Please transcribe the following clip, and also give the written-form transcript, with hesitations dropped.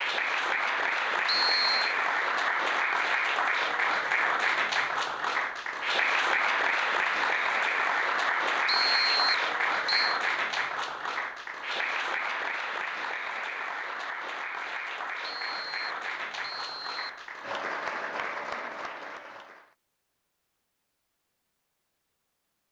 (no speech)